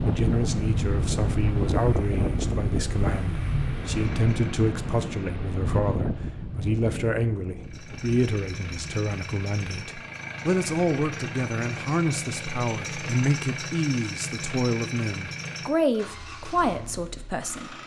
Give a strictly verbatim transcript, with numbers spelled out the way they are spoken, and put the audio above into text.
The generous nature of Sophie was outraged by this command. She attempted to expostulate with her father, but he left her angrily, reiterating his tyrannical mandate. Let us all work together and harness this power and make it ease the toil of men. Grave, quiet sort of person.